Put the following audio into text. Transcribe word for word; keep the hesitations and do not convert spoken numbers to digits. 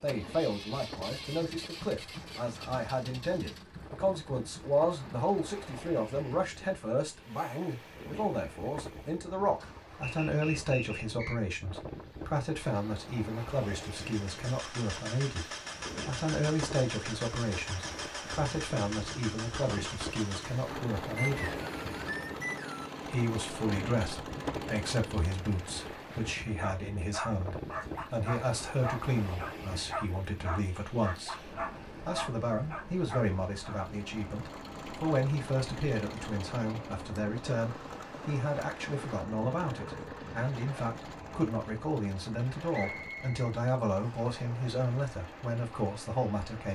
They failed likewise to notice the cliff, as I had intended. The consequence was the whole sixty-three of them rushed headfirst, bang, with all their force, into the rock. At an early stage of his operations, Pratt had found that even the cleverest of skiers cannot work unaided. At an early stage of his operations, Pratt had found that even the cleverest of skiers cannot work unaided. He was fully dressed, except for his boots, which he had in his hand, and he asked her to clean them, as he wanted to leave at once. As for the Baron, he was very modest about the achievement, for when he first appeared at the twins' home after their return, he had actually forgotten all about it, and in fact could not recall the incident at all, until Diavolo brought him his own letter, when of course the whole matter came